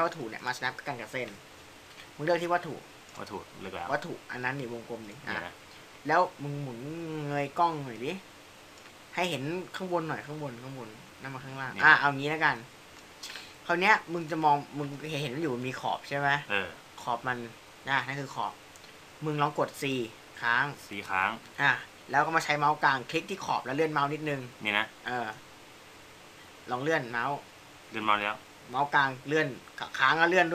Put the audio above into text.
วัตถุเนี่ยมา snap กันกับเส้นมึงเลือกที่วัตถุเลือกแล้ววัตถุอันนั้นนี่วงกลมนี่แล้วมึงหมุนเงยกล้องหน่อยดิให้เห็นข้างบนหน่อยข้างบนนั่นมาข้างล่างเอางี้แล้วกันคราวเนี้ยมึงจะมองมึงเห็นมันอยู่มีขอบใช่ไหมขอบมันนั่นคือขอบมึงลองกด C ค้างแล้วก็มาใช้เมาส์กลางคลิกที่ขอบแล้วเลื่อนเมาส์นิดนึงนี่นะลองเลื่อนเมาส์แล้วเมาส์กลางเลื่อนค้างแล้วเลื่อน